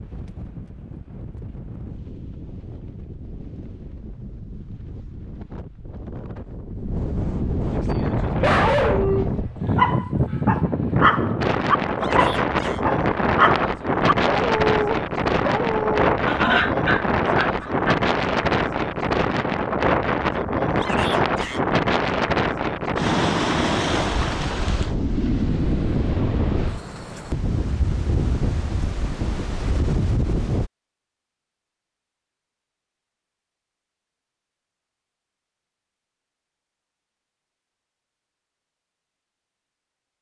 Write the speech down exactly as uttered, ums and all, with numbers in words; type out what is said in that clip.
(no speech)